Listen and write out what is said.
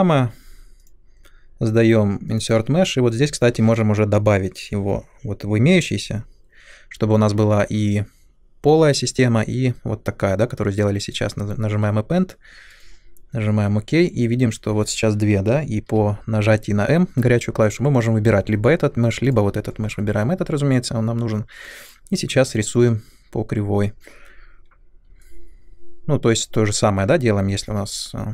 Сдаем Insert Mesh. И вот здесь, кстати, можем уже добавить его вот в имеющийся, чтобы у нас была и полая система, и вот такая, да, которую сделали сейчас. Нажимаем Append, нажимаем ОК, и видим, что вот сейчас две, да, и по нажатии на M, горячую клавишу, мы можем выбирать либо этот mesh, либо вот этот mesh. Выбираем этот, разумеется, он нам нужен. И сейчас рисуем по кривой. Ну, то есть то же самое, да, делаем, если у нас